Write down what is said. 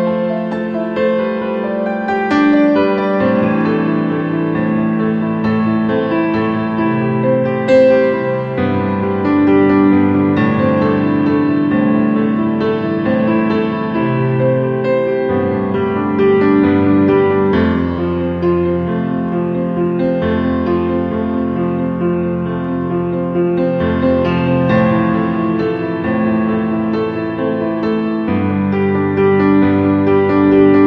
(no speech)